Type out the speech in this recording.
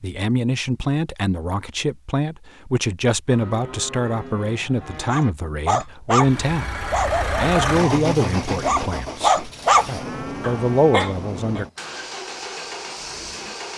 the ammunition plant and the rocket ship plant, which had just been about to start operation at the time of the raid, were intact, as were the other important plants. Or the lower levels under